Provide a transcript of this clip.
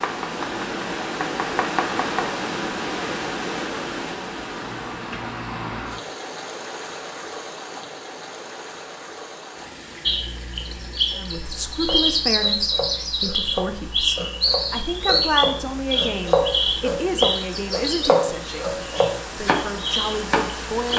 With scrupulous fairness into 4 heaps. I think I'm glad it's only a game. It is only a game, isn't it? Said Jacob. Then for a jolly good boil